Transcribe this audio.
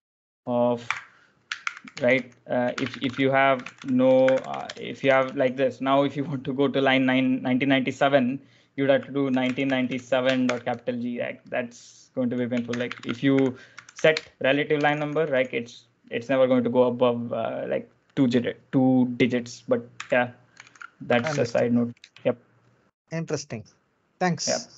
of, right, if you have if you have like this. Now if you want to go to line 1997, you would have to do 1997.G, right? That's going to be painful. Like if you set relative line number, right, it's never going to go above like two digits, but yeah, that's a side note. Yep. Interesting. Thanks. Yep.